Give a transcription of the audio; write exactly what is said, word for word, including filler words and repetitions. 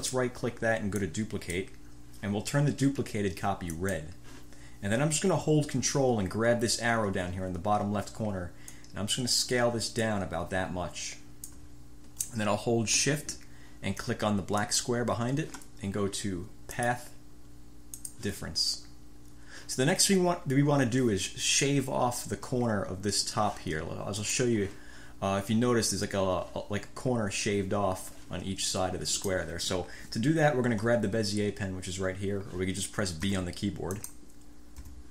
Let's right click that and go to duplicate, and we'll turn the duplicated copy red. And then I'm just going to hold control and grab this arrow down here in the bottom left corner, and I'm just going to scale this down about that much. And then I'll hold shift and click on the black square behind it and go to path difference. So the next thing we want, that we want to do is shave off the corner of this top here. I'll just show you. Uh, if you notice, there's like a, a like a corner shaved off on each side of the square there. So to do that, we're going to grab the Bezier pen, which is right here, or we can just press B on the keyboard.